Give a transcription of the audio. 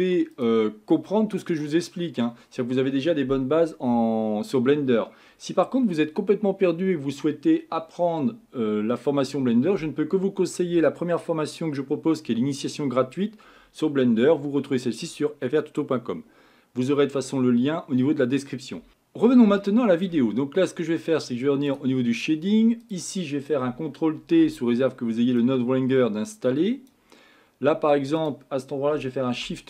comprendre tout ce que je vous explique, hein, si vous avez déjà des bonnes bases sur Blender. Si par contre vous êtes complètement perdu et que vous souhaitez apprendre la formation Blender, je ne peux que vous conseiller la première formation que je propose, qui est l'initiation gratuite sur Blender. Vous retrouvez celle-ci sur frtuto.com. Vous aurez de toute façon le lien au niveau de la description. Revenons maintenant à la vidéo. Donc là, ce que je vais faire, c'est que je vais revenir au niveau du shading. Ici, je vais faire un CTRL-T sous réserve que vous ayez le node Wrangler d'installer. Là, par exemple, à cet endroit-là, je vais faire un Shift